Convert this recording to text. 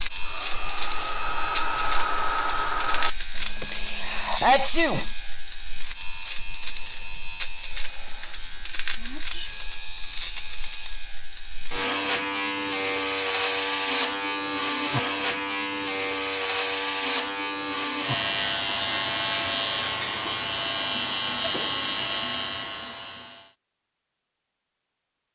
Achoo!